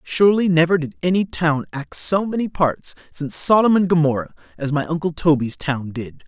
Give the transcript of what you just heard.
Surely never did any town act so many parts since Sodom and Gomorrah as my Uncle Toby's town did.